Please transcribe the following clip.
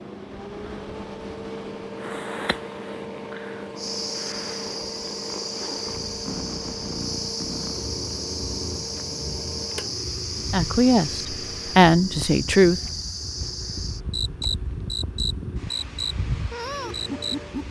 Acquiesced, and, to say truth,